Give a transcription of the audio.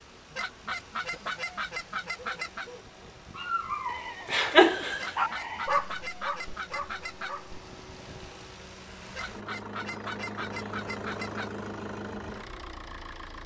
(no speech)